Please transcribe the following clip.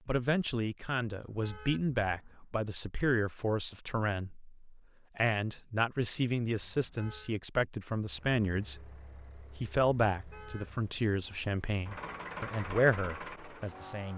But eventually Conde was beaten back by the superior force of Turenne, and, not receiving the assistance he expected from the Spaniards, he fell back to the frontiers of Champagne, and where her, as the saying